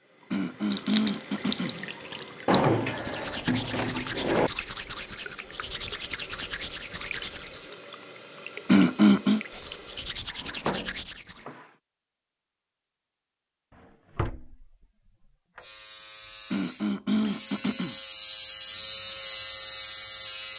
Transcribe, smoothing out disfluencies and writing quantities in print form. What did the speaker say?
(no speech)